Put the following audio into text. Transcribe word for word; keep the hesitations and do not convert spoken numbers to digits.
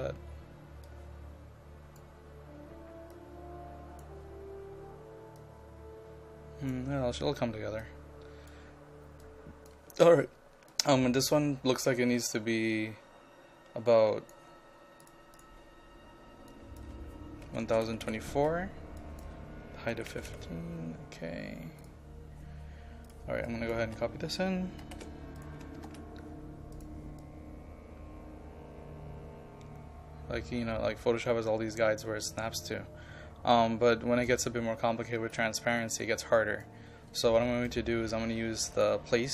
that. Hmm, well, it'll come together. Alright. Um, and this one looks like it needs to be about one thousand twenty-four. Height of fifteen. Okay. Alright, I'm gonna go ahead and copy this in. Like, you know, like Photoshop has all these guides where it snaps to. Um, but when it gets a bit more complicated with transparency, it gets harder. So what I'm going to do is I'm going to use the place